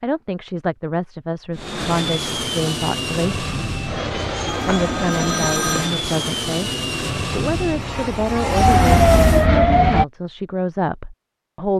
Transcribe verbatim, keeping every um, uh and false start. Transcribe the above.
I don't think she's like the rest of us, responded Jane thoughtfully, and with some anxiety in her pleasant face. But whether it's for the better or the worse, she'll be held till she grows up. Hold